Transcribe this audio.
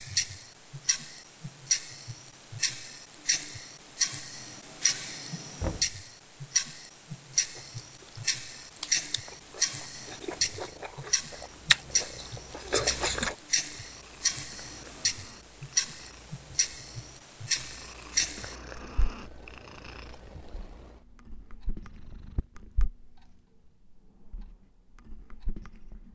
(no speech)